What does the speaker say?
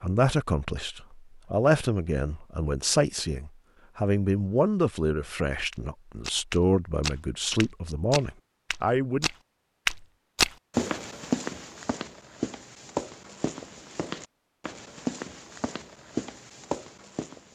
And that accomplished, I left him again and went sightseeing, having been wonderfully refreshed and restored by my good sleep of the morning. I would...